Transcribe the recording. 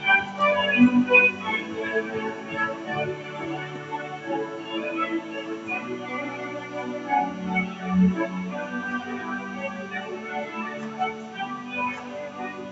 (no speech)